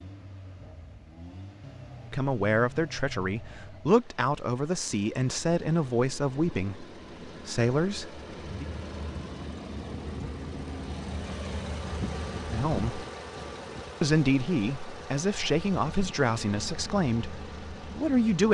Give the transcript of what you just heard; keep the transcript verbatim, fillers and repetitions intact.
become aware of their treachery, looked out over the sea and said in a voice of weeping, "Sailors, home." It was indeed he, as if shaking off his drowsiness, exclaimed, "What are you doing?"